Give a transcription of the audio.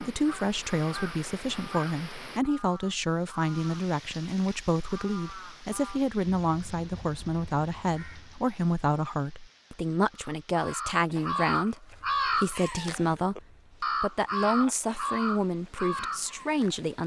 The 2 fresh trails would be sufficient for him, and he felt as sure of finding the direction in which both would lead, as if he had ridden alongside the horseman without a head, or him without a heart. "Nothing much when a girl is tagging round," he said to his mother, but that long-suffering woman proved strangely